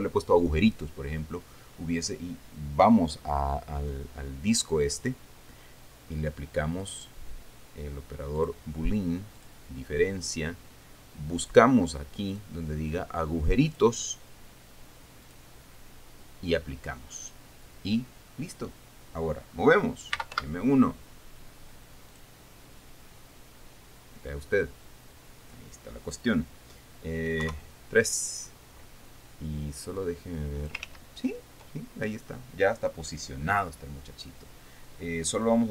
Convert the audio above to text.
he puesto agujeritos, por ejemplo, y vamos al disco y le aplicamos el operador boolean, diferencia, buscamos aquí donde diga agujeritos y aplicamos y listo. Ahora movemos M1, vea usted, ahí está la cuestión. 3 y solo déjeme ver, sí, ahí está, ya está posicionado está el muchachito. Solo vamos